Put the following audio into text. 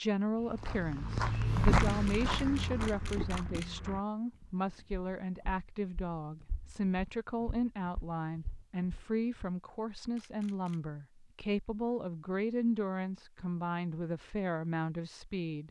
General appearance. The Dalmatian should represent a strong, muscular, and active dog, symmetrical in outline and free from coarseness and lumber, capable of great endurance combined with a fair amount of speed.